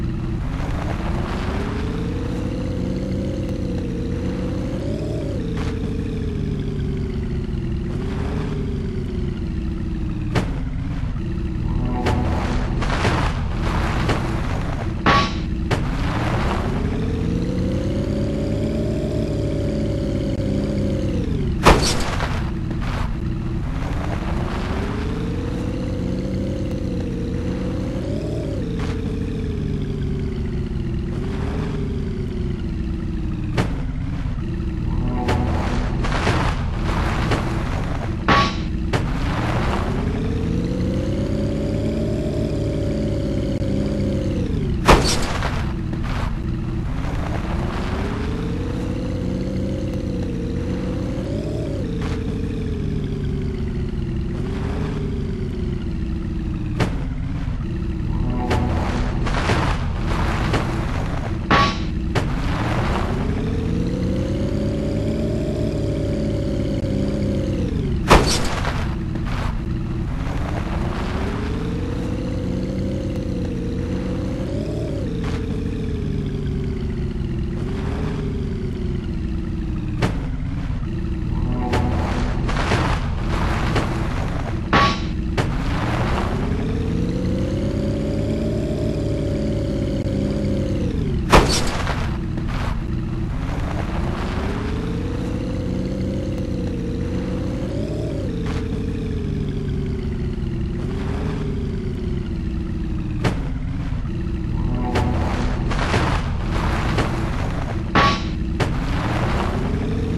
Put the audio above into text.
(no speech)